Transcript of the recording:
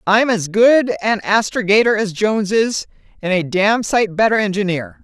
I'm as good an astrogator as Jones is, and a damn sight better engineer.